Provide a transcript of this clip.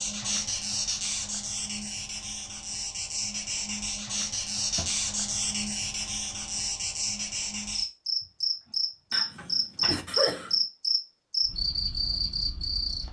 (no speech)